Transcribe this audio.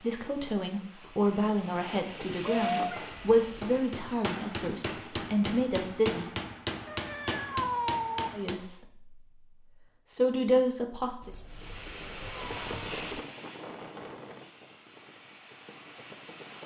This kowtowing, or bowing our heads to the ground, was very tiring at first, and made us dizzy. Yes, so do those apostates.